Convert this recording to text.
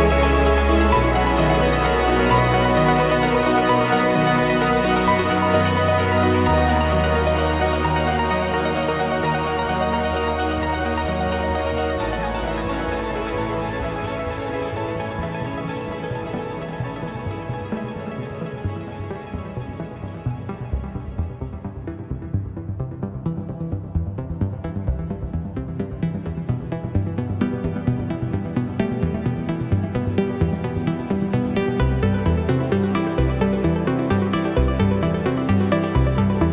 (no speech)